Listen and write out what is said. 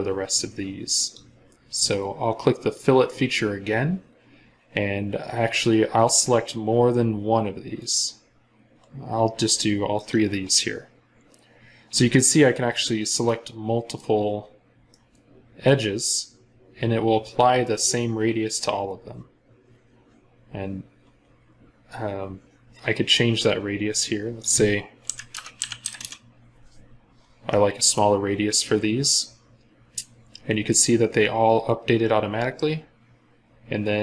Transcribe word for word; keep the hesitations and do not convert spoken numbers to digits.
the rest of these. So I'll click the fillet feature again, and actually I'll select more than one of these. I'll just do all three of these here. So you can see I can actually select multiple edges, and it will apply the same radius to all of them. And um, I could change that radius here. Let's say I like a smaller radius for these. And you can see that they all updated automatically. And then